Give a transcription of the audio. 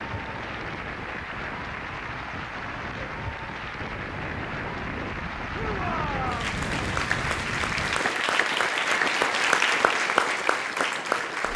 (no speech)